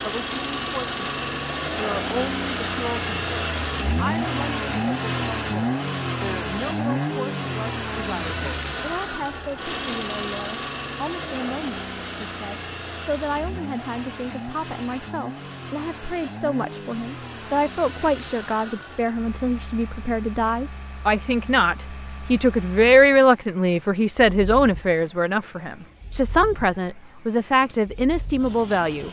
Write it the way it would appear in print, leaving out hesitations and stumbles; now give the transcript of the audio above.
but this is important. You are only the closest. I am wondering if this concept, no more force was desirable. It all passed so quickly, Lemuel. Almost in a moment, he said, so that I only had time to think of Papa and myself, and I had prayed so much for him, that I felt quite sure God would spare him until he should be prepared to die. I think not. He took it very reluctantly, for he said his own affairs were enough for him. To some present was a fact of inestimable value.